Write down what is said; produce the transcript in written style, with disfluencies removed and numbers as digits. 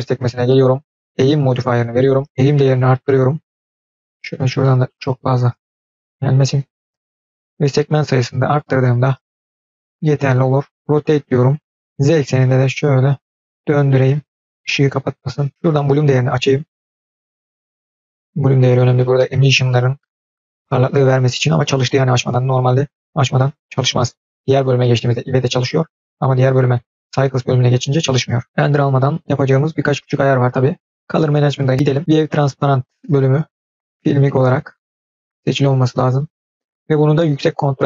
istek mesajına geliyorum. Eğim modifier'ını veriyorum. Eğim değerini arttırıyorum. Şuradan da çok fazla gelmesin. Ve segment sayısını da arttırdığımda yeterli olur. Rotate diyorum. Z ekseninde de şöyle döndüreyim. Işığı kapatmasın. Şuradan bloom değerini açayım. Bloom değeri önemli. Burada emission'ların parlaklığı vermesi için ama çalıştığı yani açmadan, normalde açmadan çalışmaz. Diğer bölüme geçtiğimizde ivede çalışıyor ama diğer bölüme, cycles bölümüne geçince çalışmıyor. Render almadan yapacağımız birkaç küçük ayar var tabi. Color Management'a gidelim. Wave Transparent bölümü filmik olarak seçili olması lazım. Ve bunu da yüksek kontrast